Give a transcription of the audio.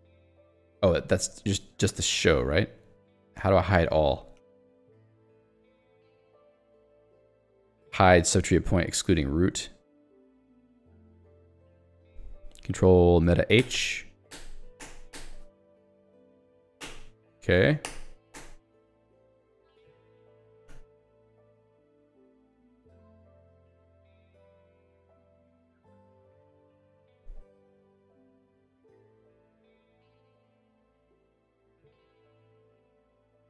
Oh, that's just the show, right? How do I hide all? Hide subtree of point excluding root. Control meta H. Okay.